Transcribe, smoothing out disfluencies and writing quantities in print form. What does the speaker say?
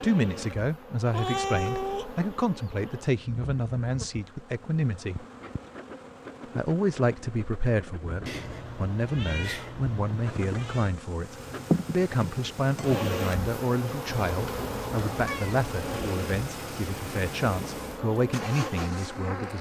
2 minutes ago, as I have explained, I could contemplate the taking of another man's seat with equanimity. I always like to be prepared for work. One never knows when one may feel inclined for it. Be accomplished by an organ grinder or a little child, I would back the latter, at all events, give it a fair chance, to awaken anything in this world that was